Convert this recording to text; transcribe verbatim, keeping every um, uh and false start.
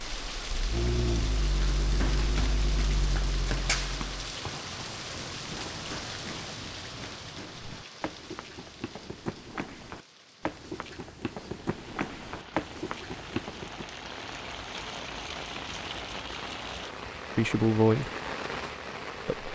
Appreciable void.